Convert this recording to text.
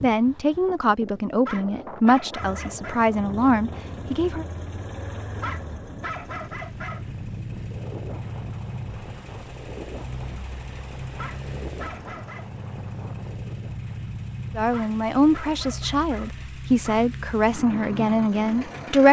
Then, taking the copybook and opening it, much to Elsie's surprise and alarm, he gave her... "Darling, my own precious child," he said, caressing her again and again,